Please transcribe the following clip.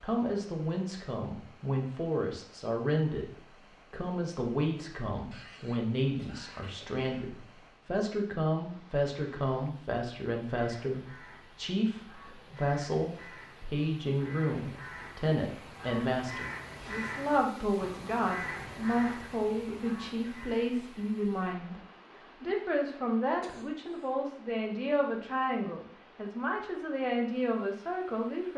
Come as the winds come when forests are rended. Come as the waves come when navies are stranded. Faster come, faster and faster. Chief, vassal, page and groom, tenant and master. With love towards God must hold the chief place in the mind. Differs from that which involves the idea of a triangle, as much as the idea of a circle differs